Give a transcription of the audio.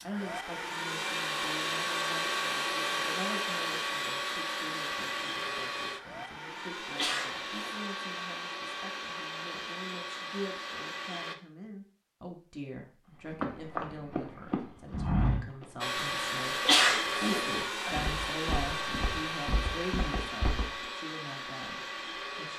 I didn't expect to do Oh dear, I'm drinking Infidel liver. That is why I come south and say, thank you. That is so well. If you have a straight on the side, she will not die.